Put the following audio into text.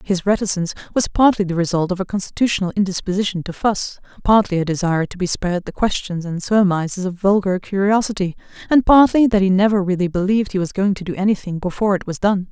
His reticence was partly the result of a constitutional indisposition to fuss, partly a desire to be spared the questions and surmises of vulgar curiosity, and partly that he never really believed he was going to do anything before it was done.